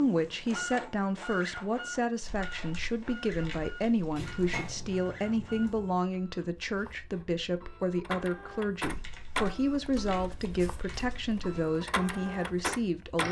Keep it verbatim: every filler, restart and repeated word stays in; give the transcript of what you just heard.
which he set down first what satisfaction should be given by anyone who should steal anything belonging to the church, the bishop, or the other clergy, for he was resolved to give protection to those whom he had received along